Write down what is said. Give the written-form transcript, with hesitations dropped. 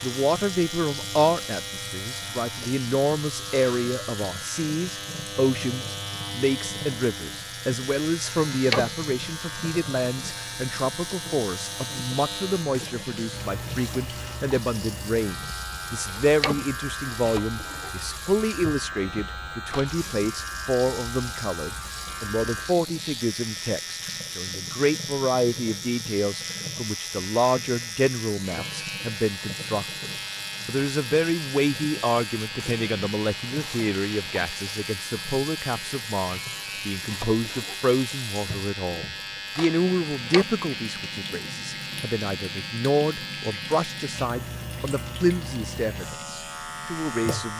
The water vapor of our atmospheres brighten the enormous area of our seas, oceans, lakes and rivers, as well as from the evaporation from heated lands and tropical forests of much of the moisture produced by frequent and abundant rain. This very interesting volume is fully illustrated with 20 plates, 4 of them colored, and more than 40 figures in text, showing a great variety of details from which the larger general maps have been constructed. But there is a very weighty argument depending on the molecular theory of gases against the polar caps of Mars being composed of frozen water at all. The innumerable difficulties which it raises have been either ignored or brushed aside on the flimsiest evidence. It will raise